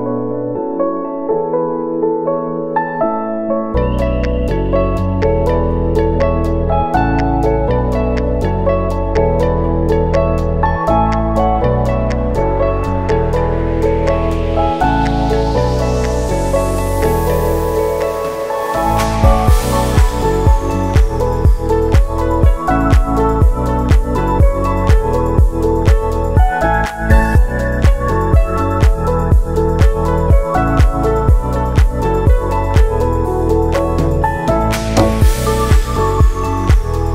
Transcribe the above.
(no speech)